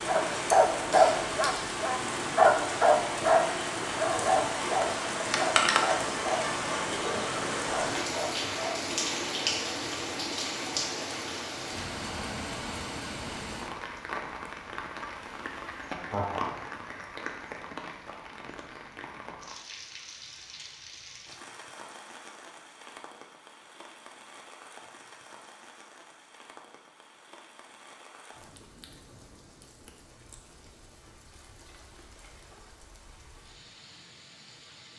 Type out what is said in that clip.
(no speech)